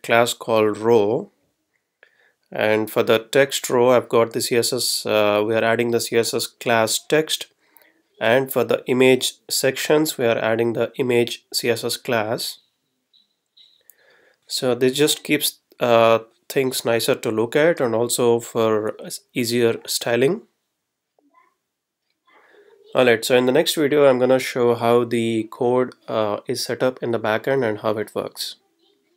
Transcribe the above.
class called row, and for the text row I've got the CSS, we are adding the CSS class text, and for the image sections we are adding the image CSS class. So this just keeps things nicer to look at and also for easier styling. Alright, so in the next video I'm going to show how the code is set up in the backend and how it works.